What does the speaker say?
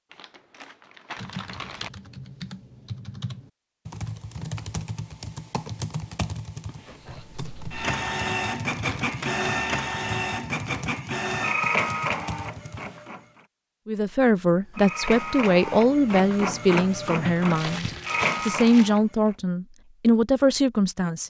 With a fervor that swept away all rebellious feelings from her mind. The same John Thornton, in whatever circumstances,